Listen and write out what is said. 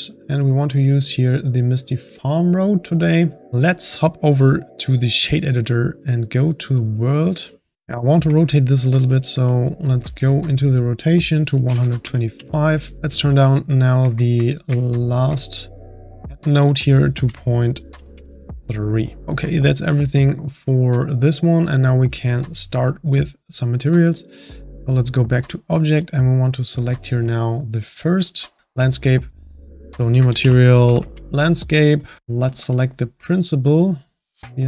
and we want to use here the Misty Farm Road today. Let's hop over to the shade editor and go to the world. I want to rotate this a little bit, so let's go into the rotation to 125. Let's turn down now the last node here to 0.3. Okay, that's everything for this one, and now we can start with some materials. So let's go back to object, and we want to select here now the first landscape. So new material, landscape. Let's select the principle.